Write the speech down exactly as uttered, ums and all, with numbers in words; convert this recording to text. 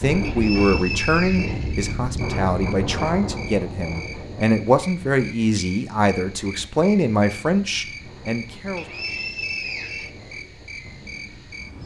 think we were returning his hospitality by trying to get at him, and it wasn't very easy either to explain in my French and Carol...